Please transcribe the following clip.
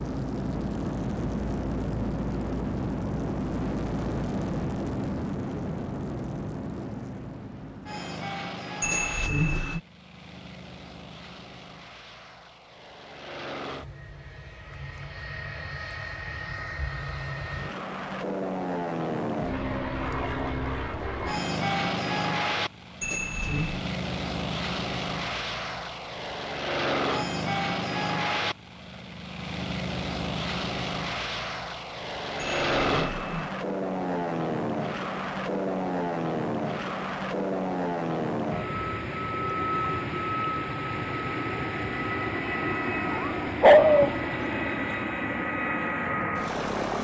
(no speech)